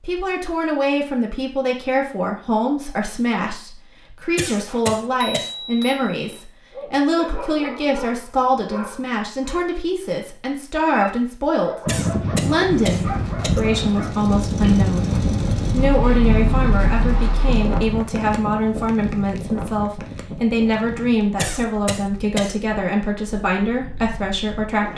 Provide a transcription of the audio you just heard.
People are torn away from the people they care for. Homes are smashed. Creatures full of life and memories and little peculiar gifts are scalded and smashed and torn to pieces and starved and spoiled. London. Creation was almost unknown. No ordinary farmer ever became able to have modern farm implements himself, and they never dreamed that several of them could go together and purchase a binder, a thresher, or tractor.